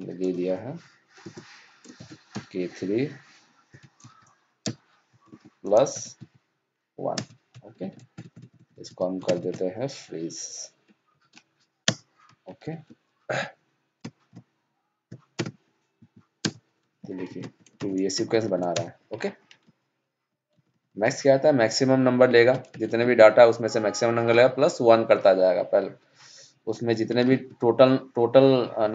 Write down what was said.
दे दिया है K3 plus 1। Okay, इसको हम कर देते हैं फ्रीज। ओके, तो देखिए तो ये सीक्वेंस बना रहा है। ओके, मैक्स क्या आता है, मैक्सिमम नंबर लेगा, जितने भी डाटा उसमें से मैक्सिमम नंबर लेगा प्लस 1 करता जाएगा। पहले उसमें जितने भी टोटल